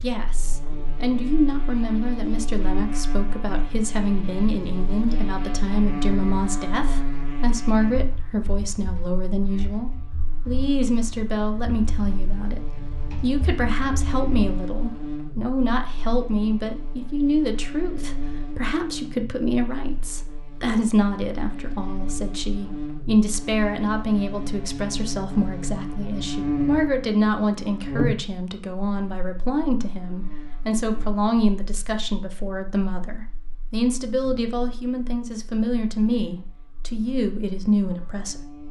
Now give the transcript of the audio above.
Yes. And do you not remember that Mr. Lennox spoke about his having been in England about the time of dear Mamma's death? Asked Margaret, her voice now lower than usual. Please, Mr. Bell, let me tell you about it. You could perhaps help me a little. No, not help me, but if you knew the truth, perhaps you could put me to rights. That is not it, after all, said she, in despair at not being able to express herself more exactly as she. Margaret did not want to encourage him to go on by replying to him, and so prolonging the discussion before the mother. The instability of all human things is familiar to me. To you, it is new and oppressive.